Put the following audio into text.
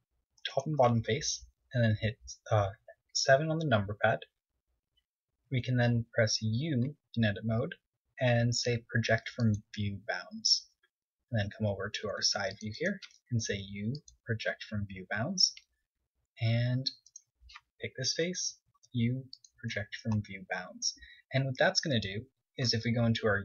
top and bottom face, and then hit 7 on the number pad. We can then press U in edit mode and say project from view bounds. And then come over to our side view here and say U project from view bounds. And pick this face, U project from view bounds. And what that's going to do is if we go into our